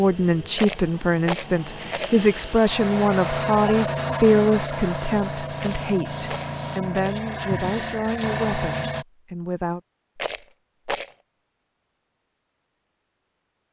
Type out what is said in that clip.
subordinate chieftain for an instant, his expression one of haughty, fearless contempt and hate, and then, without drawing a weapon, and without